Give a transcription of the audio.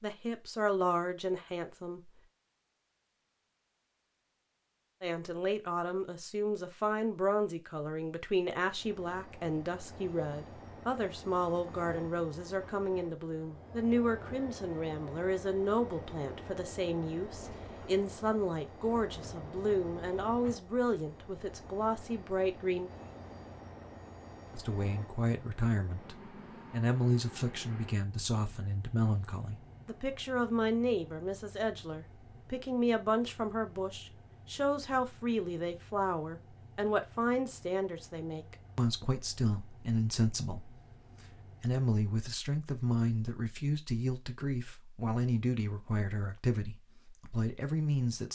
The hips are large and handsome. Plant in late autumn assumes a fine bronzy coloring between ashy black and dusky red. Other small old garden roses are coming into bloom. The newer crimson rambler is a noble plant for the same use, in sunlight gorgeous of bloom and always brilliant with its glossy bright green. Passed away in quiet retirement, and Emily's affliction began to soften into melancholy. The picture of my neighbor, Mrs. Edgeler, picking me a bunch from her bush, shows how freely they flower, and what fine standards they make. I was quite still and insensible, and Emily, with a strength of mind that refused to yield to grief, while any duty required her activity, applied every means that